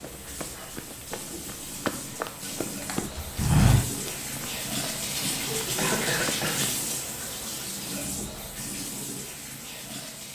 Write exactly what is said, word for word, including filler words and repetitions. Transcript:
(no speech)